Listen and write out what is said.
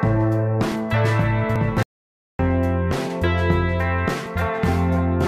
(no speech)